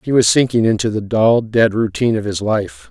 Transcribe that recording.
He was sinking into the dull, dead routine of his life.